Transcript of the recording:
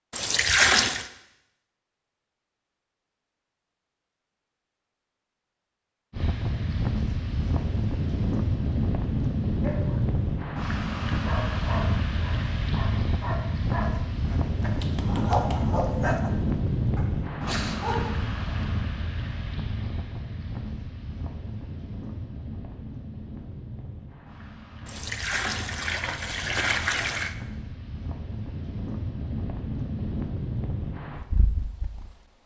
(no speech)